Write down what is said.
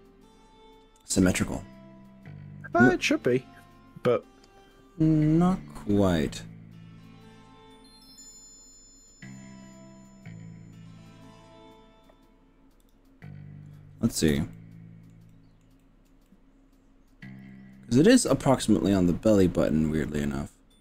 symmetrical. It should be, but not quite. Let's see. Because it is approximately on the belly button, weirdly enough.